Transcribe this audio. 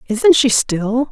Isn't she still?